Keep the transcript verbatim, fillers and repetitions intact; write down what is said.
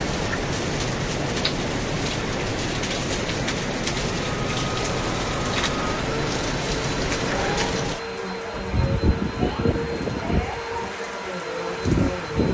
(no speech)